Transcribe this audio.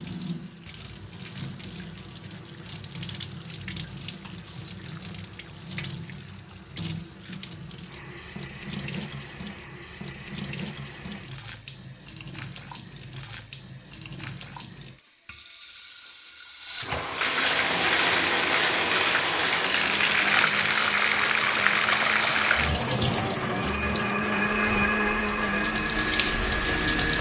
(no speech)